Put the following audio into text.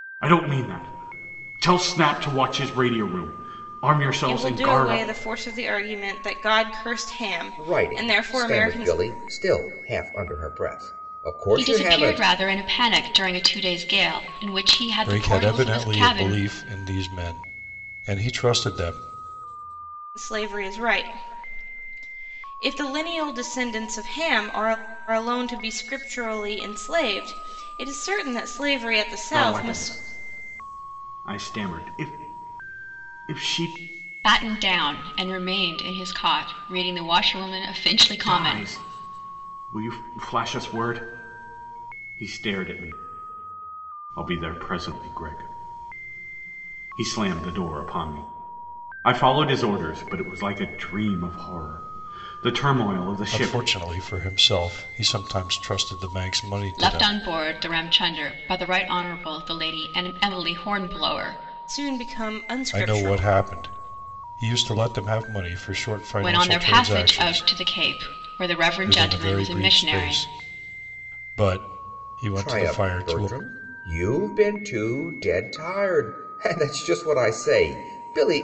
I don't mean that. Tell Snap to watch his radio room. Arm yourselves and guard up. It will do away the force of the argument that God cursed Ham. Right. And therefore Americans... Billy, still half under her breath. Of course he disappeared rather in a panic during a 2-day gale, in which he had Drake the portals had evidently of his cabin. A belief in these men, and he trusted them. Slavery is right. If the lineal descendants of Ham are alone to be scripturally enslaved, it is certain that slavery at the South must... I stammered. If she... battened down and remained in his cot, reading The Washerwoman of Finchley Common. Guys, will you flash us word? He stared at me. I'll be there presently, Greg. He slammed the door upon me. I followed his orders, but it was like a dream of horror. The turmoil of the ship... Unfortunately for himself, he sometimes trusted the bank's money to left on board the Ramchunder by the Right Honorable the Lady Emily Hornblower. Soon become unscriptural. I know what happened. He used to let them have money for short financial transactions. When on their passage out to the Cape, where the Reverend gentleman was a missionary. But he went to the fire too. You've been too dead tired. And that's just what I say. Billy